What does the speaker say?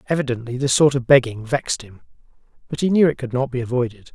Evidently this sort of begging vexed him, but he knew it could not be avoided.